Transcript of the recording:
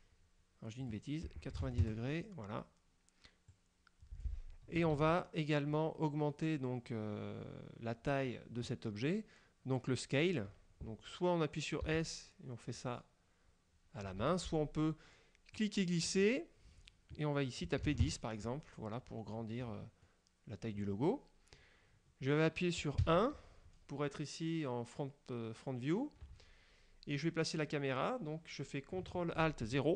Alors je dis une bêtise, 90 degrés, voilà. Et on va également augmenter donc la taille de cet objet, donc le scale. Donc soit on appuie sur S et on fait ça à la main, soit on peut cliquer, glisser, et on va ici taper 10 par exemple, voilà, pour grandir la taille du logo. Je vais appuyer sur 1 pour être ici en front view, et je vais placer la caméra, donc je fais CTRL ALT 0.